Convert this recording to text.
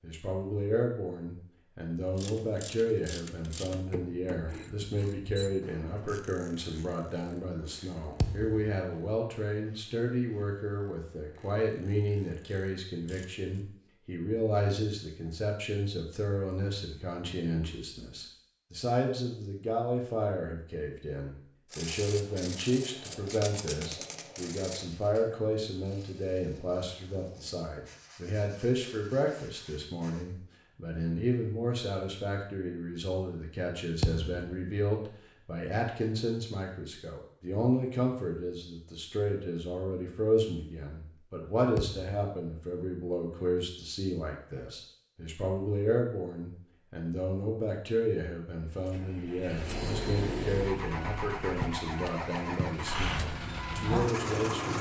is probably airborne, and though no bacteria have been found in the air, this may be carried in upper currents and brought down by the snow. Here we have a well-trained, sturdy worker with a quiet meaning that carries conviction. He realizes the conceptions of thoroughness and conscientiousness. The sides of the galley fire have caved in. There should have been cheeks to prevent this. We got some fire clay cement today and plastered up the side. We had fish for breakfast this morning, but an even more satisfactory result of the catches has been revealed by Atkinson's microscope. The only comfort is that the strait is already frozen again. But what is to happen if every blow clears the sea like this? It is probably airborne, and though no bacteria have been found in the air, this may be carried in upper currents and brought down by the snow. Tour is registered